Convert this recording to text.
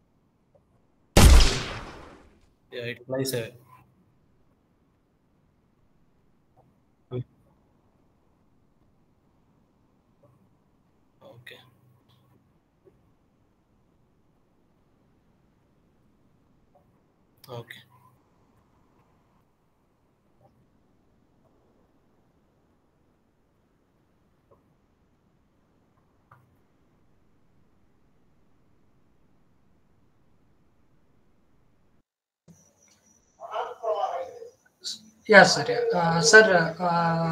Yeah, it flies away. Okay. Okay. Yes, sir. Yeah. Sir,